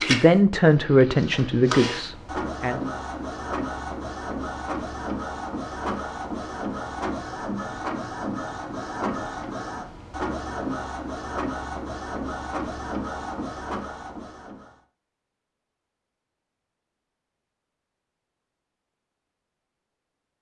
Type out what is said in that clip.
She then turned her attention to the goose, and